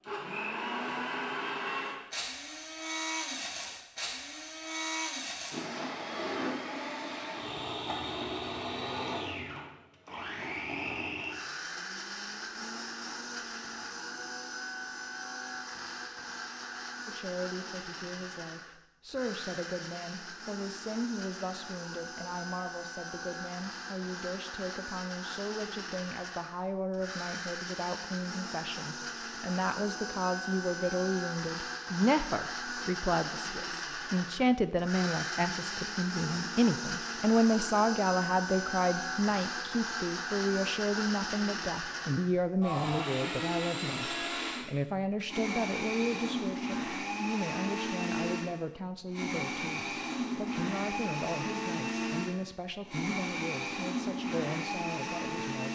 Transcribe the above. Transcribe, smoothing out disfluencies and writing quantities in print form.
The charity for to heal his life. Sir, said a good man, for his sin he was thus wounded, and I marvel, said the good man, how you durst take upon you so rich a thing as the high order of knighthood without clean confession, and that was the cause you were bitterly wounded. Never, replied the Swiss, enchanted that a man like Athos could envy him anything. And when they saw Galahad, they cried, Knight, keep thee, for we assure thee nothing but death. And ye are the man in the world that I love most. And if I understood that it were religious worship, you may understand I would never counsel you thereto. But King Arthur and all his knights, and in especial King Guinevere, made such dole and sorrow that it was well